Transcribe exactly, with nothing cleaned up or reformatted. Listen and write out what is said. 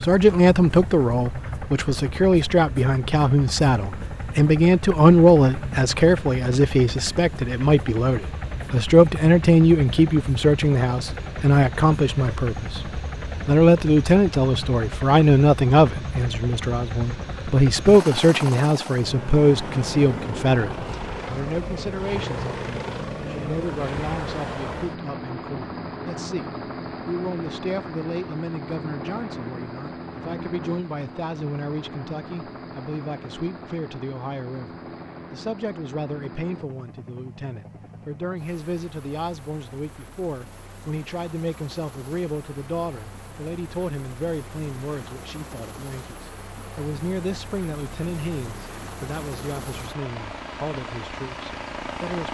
Sergeant Latham took the roll, which was securely strapped behind Calhoun's saddle, and began to unroll it as carefully as if he suspected it might be loaded. I strove to entertain you and keep you from searching the house, and I accomplished my purpose. Better let the lieutenant tell the story, for I know nothing of it, answered Mister Osborne. But he spoke of searching the house for a supposed concealed Confederate. There were no considerations of it. She noted our allowing himself to be cooped up and cool. Let's see. You were on the staff of the late lamented Governor Johnson, were you not? If I could be joined by a thousand when I reach Kentucky, I believe I could sweep clear to the Ohio River. The subject was rather a painful one to the lieutenant, for during his visit to the Osbornes the week before, when he tried to make himself agreeable to the daughter, the lady told him in very plain words what she thought of Yankees. It was near this spring that Lieutenant Haynes, for that was the officer's name, called up his troops. That it was